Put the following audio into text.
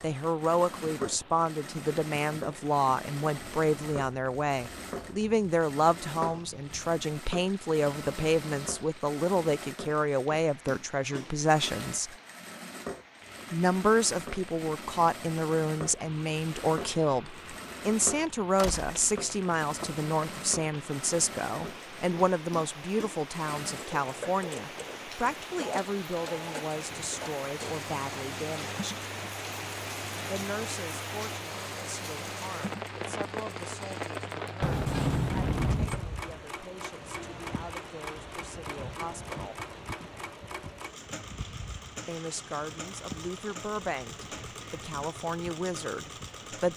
They heroically responded to the demand of law and went bravely on their way, leaving their loved homes and trudging painfully over the pavements with the little they could carry away of their treasured possessions. Numbers of people were caught in the ruins and maimed or killed. In Santa Rosa, 60 miles to the north of San Francisco, and one of the most beautiful towns of California, practically every building was destroyed or badly damaged. The nurses fortunately escaped harm, but several of the soldiers were hurt and had to take the other patients to the out-of-doors Presidio Hospital. Famous gardens of Luther Burbank, the California Wizard, but